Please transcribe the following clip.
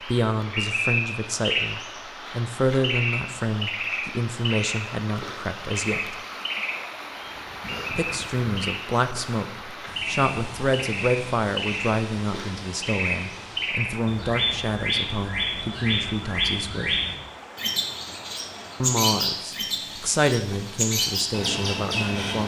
Beyond was a fringe of excitement, and further than that fringe, the information had not crept as yet. Thick streamers of black smoke, shot with threads of red fire, were driving up into the still air, and throwing dark shadows upon the green treetops eastward. From Mars, excited men came to the station about 9 o'clock.